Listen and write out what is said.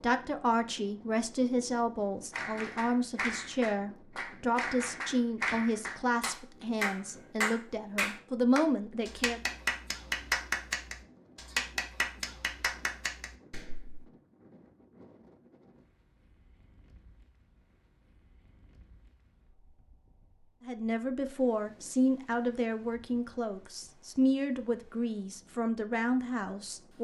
Dr. Archie rested his elbows on the arms of his chair, dropped his chin on his clasped hands, and looked at her. For the moment, they cared. Had never before seen out of their working clothes, smeared with grease from the roundhouse